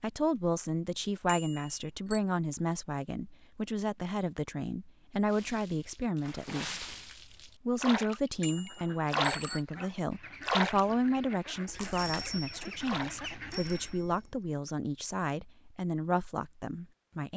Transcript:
I told Wilson, the chief wagon master, to bring on his mess wagon, which was at the head of the train, and I would try the experiment at least. Wilson drove the team and wagon to the brink of the hill, and following my directions, he brought out some extra chains, with which we locked the wheels on each side, and then rough locked them. My